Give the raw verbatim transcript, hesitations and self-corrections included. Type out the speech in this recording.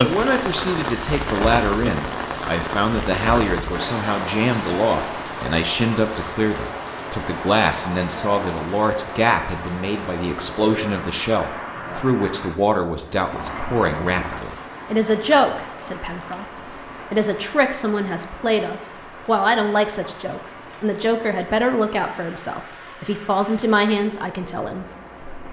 But when I proceeded to take the ladder in, I found that the halyards were somehow jammed aloft, and I shinned up to clear them, took the glass, and then saw that a large gap had been made by the explosion of the shell, through which the water was doubtless pouring rapidly. "It is a joke," said Pencroft. "It is a trick someone has played us. Well, I don't like such jokes, and the joker had better look out for himself. If he falls into my hands, I can tell him."